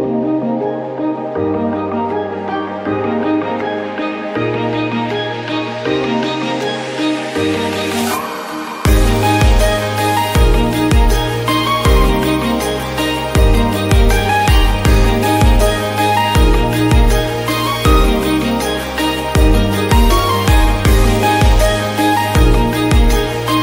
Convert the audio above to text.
(no speech)